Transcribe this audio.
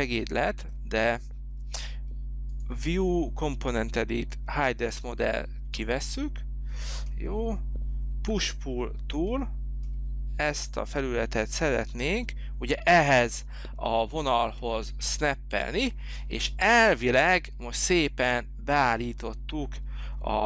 segéd lehet, de View, Component Edit, Hide as Model kivesszük. Jó. Push Pull Tool. Ezt a felületet szeretnénk ugye ehhez a vonalhoz snappelni, és elvileg most szépen beállítottuk